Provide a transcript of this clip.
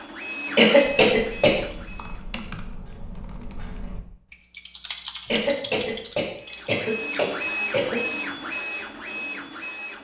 (no speech)